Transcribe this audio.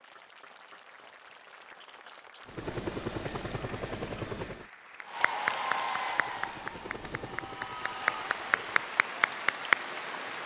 (no speech)